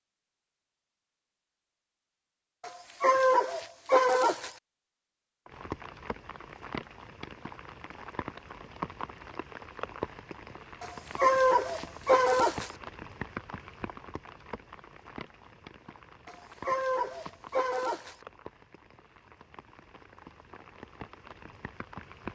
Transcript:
(no speech)